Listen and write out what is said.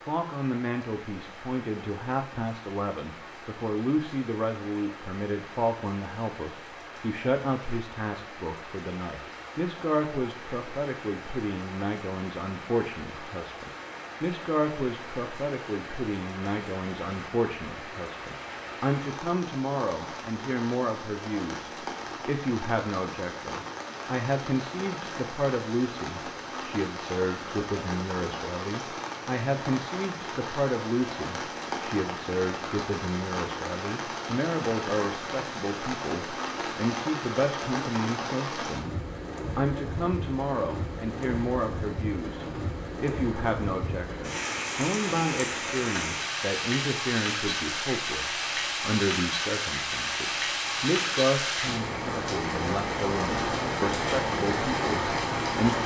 clock on the mantelpiece pointed to 11:30 before Lucy the Resolute permitted Falkland the Helpless to shut up his task book for the night. Miss Garth was prophetically pitying Magdalen's unfortunate husband. I'm to come tomorrow and hear more of her views, if you have no objection. I have conceived the part of Lucy, she observed with the demurest levity. The Marrables are respectable people, and keep the best company in Folkestone. I'm to come tomorrow and hear more of her views, if you have no objection. Knowing by experience that interference would be hopeless under these circumstances, Miss Garth turned sharply and left the room. Respectable people, and